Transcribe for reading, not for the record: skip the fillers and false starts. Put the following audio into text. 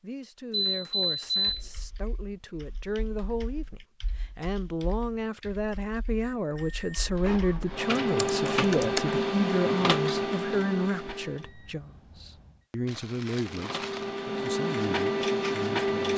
These two therefore sat stoutly to it during the whole evening, and long after that happy hour which had surrendered the charming Sophia to the eager arms of her enraptured Jones. Into the movement, for some reason, she changed